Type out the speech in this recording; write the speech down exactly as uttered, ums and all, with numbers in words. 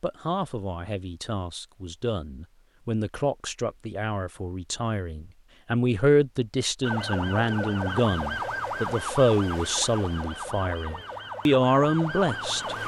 But half of our heavy task was done when the clock struck the hour for retiring, and we heard the distant and random gun that the foe was sullenly firing. We are unblessed,